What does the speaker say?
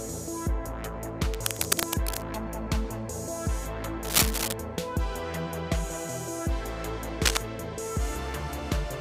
(no speech)